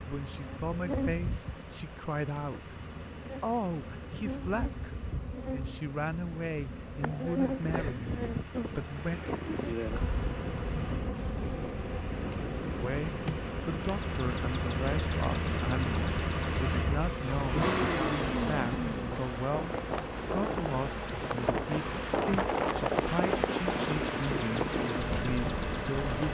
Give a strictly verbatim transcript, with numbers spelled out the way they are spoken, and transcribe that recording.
When she saw my face, she cried out, "Oh, he's black!" And she ran away and wouldn't marry me. But when when the doctor and the rest of the animals who did not know the facts so well got lost in the deep pit just by the ching-ching's ringing in the trees still whispered